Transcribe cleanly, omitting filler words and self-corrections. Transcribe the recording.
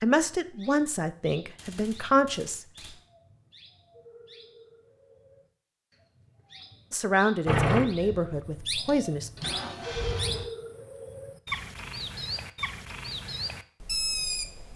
I must at once, I think, have been conscious. Surrounded its own neighborhood with poisonous.